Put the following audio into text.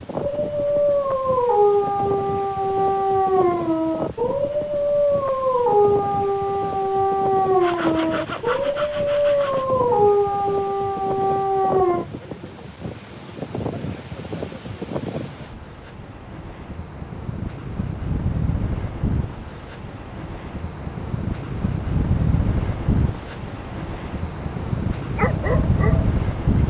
(no speech)